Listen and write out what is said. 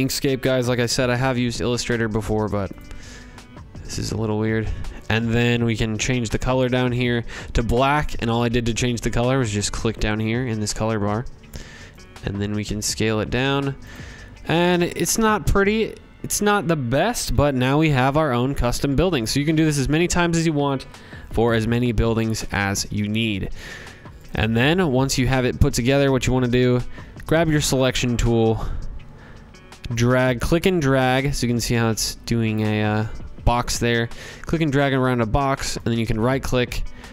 Inkscape, guys, like I said, I have used Illustrator before, but this is a little weird. And then we can change the color down here to black, and all I did to change the color was just click down here in this color bar. And then we can scale it down. And it's not pretty, it's not the best, but now we have our own custom building. So you can do this as many times as you want for as many buildings as you need. And then once you have it put together, what you want to do, grab your selection tool, click and drag, so you can see how it's doing a box there. Click and drag around a box, and then you can right click